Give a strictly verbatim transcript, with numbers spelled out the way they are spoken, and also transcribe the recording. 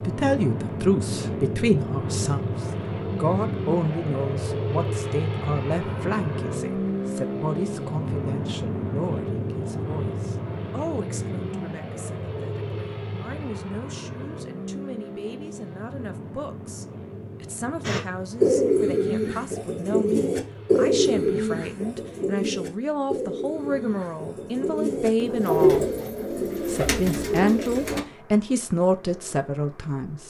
To tell you the truth, between ourselves, God only knows what state our left flank is in, said Maurice confidentially, lowering his voice. Oh, exclaimed Rebecca sympathetically. Mine was no shoes and too many babies and not enough books. At some of the houses, where they can't possibly know me, I shan't be frightened, and I shall reel off the whole rigmarole, invalid babe and all, said Prince Andrew, and he snorted several times.